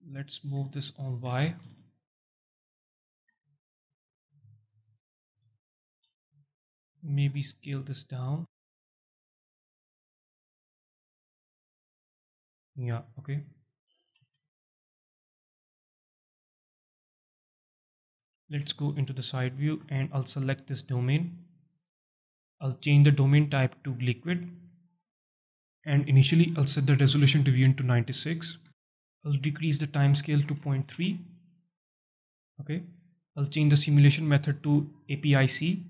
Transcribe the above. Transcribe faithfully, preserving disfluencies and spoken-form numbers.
let's move this on Y. Maybe scale this down. Yeah, okay. Let's go into the side view and I'll select this domain. I'll change the domain type to liquid. And initially I'll set the resolution to view to ninety-six. I'll decrease the time scale to zero point three. Okay. I'll change the simulation method to A P I C.